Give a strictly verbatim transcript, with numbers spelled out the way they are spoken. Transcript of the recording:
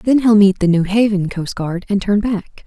Then he'll meet the New Haven Coast Guard and turn back.